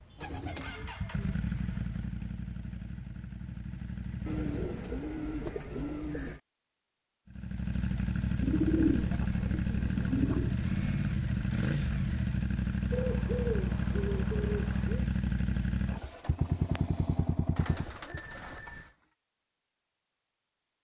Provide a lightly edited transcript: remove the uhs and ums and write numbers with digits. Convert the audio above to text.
(no speech)